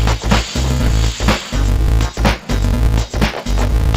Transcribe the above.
(no speech)